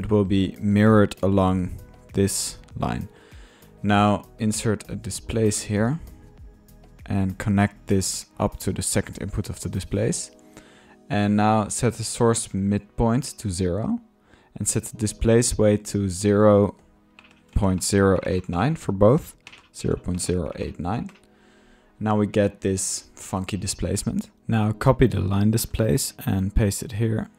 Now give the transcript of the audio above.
it will be mirrored along this line. Now insert a displace here and connect this up to the second input of the displace. And now set the source midpoint to 0 and set the displace weight to 0.089 for both, 0.089. Now we get this funky displacement. Now copy the line displace and paste it here